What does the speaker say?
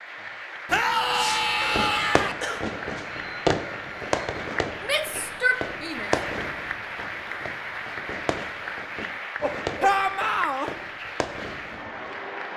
(no speech)